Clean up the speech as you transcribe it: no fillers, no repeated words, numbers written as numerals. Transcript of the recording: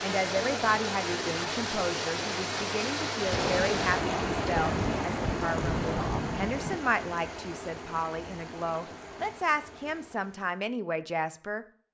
And as everybody had regained composure, he was beginning to feel very happy himself as the car rumbled off. "Henderson might like to," said Polly in a glow. "Let's ask him sometime anyway, Jasper."